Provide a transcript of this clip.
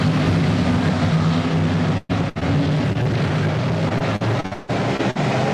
(no speech)